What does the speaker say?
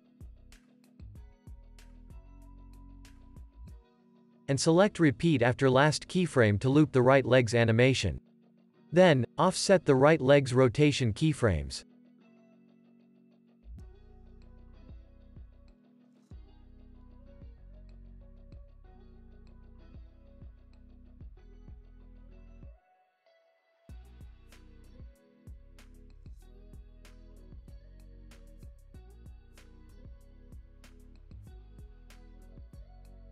and select Repeat after last keyframe to loop the right leg's animation. Then, offset the right leg's rotation keyframes.